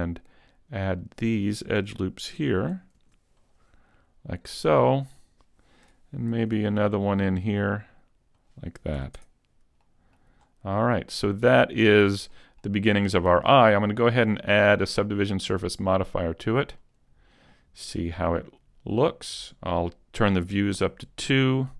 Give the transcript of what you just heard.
and add these edge loops here, like so, and maybe another one in here, like that. All right, so that is the beginnings of our eye. I'm going to go ahead and add a subdivision surface modifier to it. See how it looks. I'll turn the views up to 2.